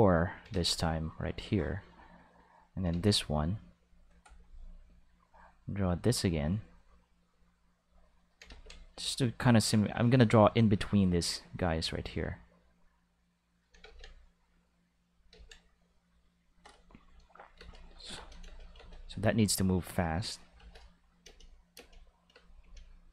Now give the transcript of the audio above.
or this time right here, and then this one, draw this again, just to kind of simulate. I'm gonna draw in between these guys right here. So that needs to move fast.